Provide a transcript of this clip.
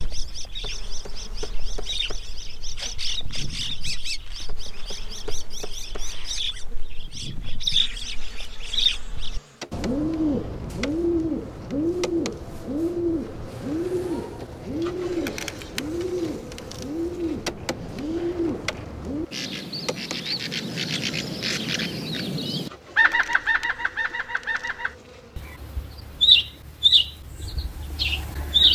(no speech)